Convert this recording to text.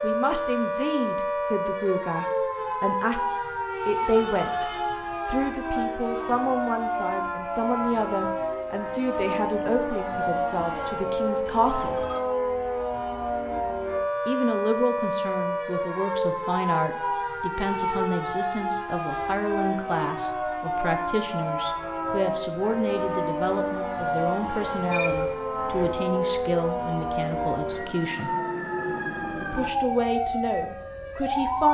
"We must indeed," said the Gruagach, and at it they went, through the people, some on one side and some on the other, and soon they had an opening for themselves to the king's castle. Even a liberal concern with the works of fine art depends upon the existence of a hireling class of practitioners who have subordinated the development of their own personality to attaining skill in mechanical execution. He pushed away to know, could he find